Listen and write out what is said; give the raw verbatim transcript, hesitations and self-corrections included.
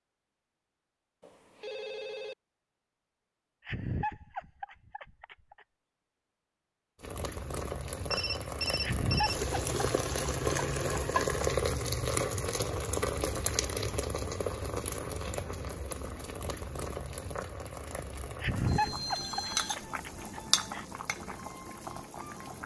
(no speech)